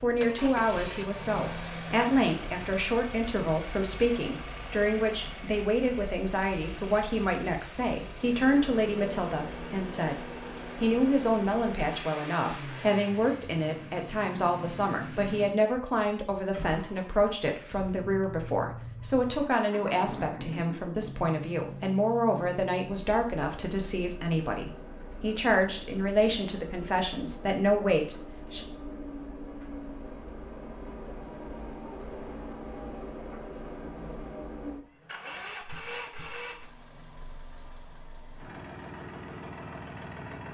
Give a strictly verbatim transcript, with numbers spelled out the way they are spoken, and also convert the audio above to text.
For near two hours he was so. At length, after a short interval from speaking, during which they waited with anxiety for what he might next say, he turned to Lady Matilda, and said, he knew his own melon patch well enough, having worked in it at times all the summer, but he had never climbed over the fence and approached it from the rear before, so it took on a new aspect to him from this point of view, and moreover the night was dark enough to deceive anybody. He charged, in relation to the confessions, that no weight sh